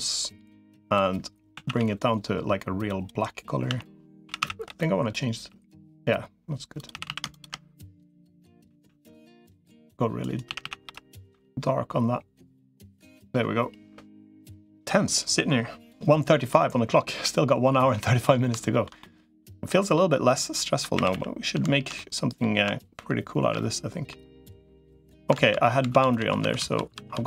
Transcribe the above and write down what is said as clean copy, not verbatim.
and bring it down to like a real black color. I think I want to change. Yeah, that's good. Go really dark on that. There we go. Tense, sitting here. 1:35 on the clock. Still got 1 hour and 35 minutes to go. It feels a little bit less stressful now, but we should make something pretty cool out of this, I think. Okay, I had boundary on there, so I'm